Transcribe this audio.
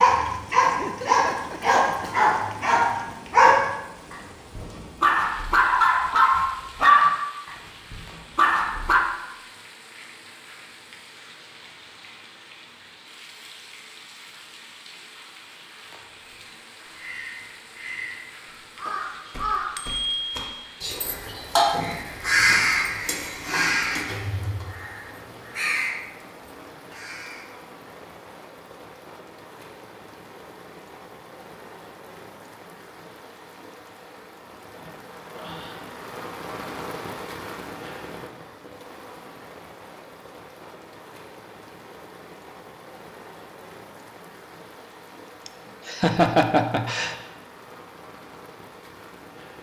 (no speech)